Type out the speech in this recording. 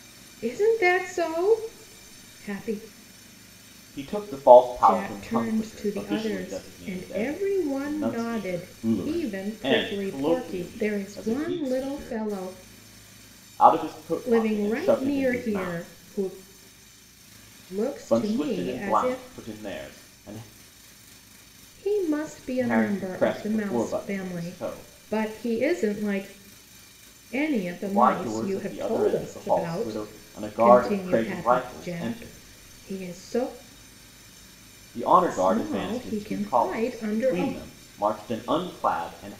Isn't that so? Happy. He took the false talisman. Jack turned to the others, and everyone nodded, even Prickly Porky. There is one little fellow living right near here who looks to me as if he must be a member of the mouse family, but he isn't like any of the mice you have told us about, continued Happy Jack. He is so the honor guard advanced in 2 columns. Between them marched an unclad and